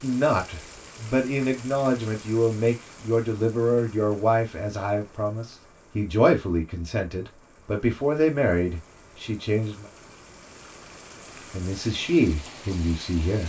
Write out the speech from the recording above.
not, but in acknowledgment you will make your deliverer your wife as I have promised?" He joyfully consented, but before they married, she changed mind. And this is she whom you see here.